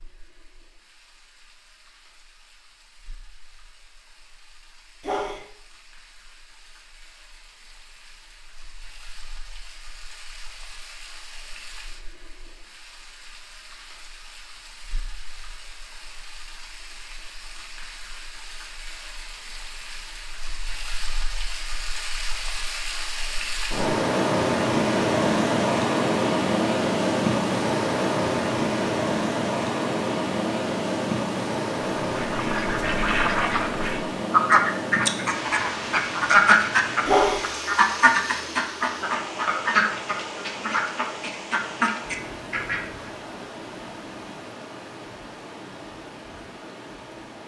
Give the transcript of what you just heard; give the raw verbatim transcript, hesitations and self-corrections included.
(no speech)